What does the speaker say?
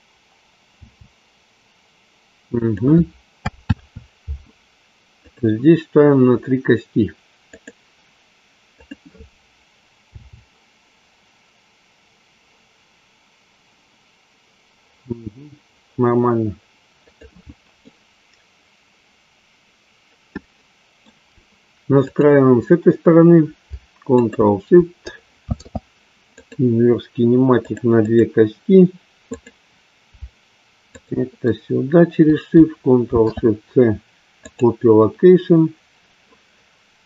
Угу. Здесь ставим на 3 кости. Угу. Нормально. Настраиваем с этой стороны. Ctrl-Shift. Инверс кинематик на 2 кости. Это сюда через Shift. Ctrl-Shift-C. Copy Location.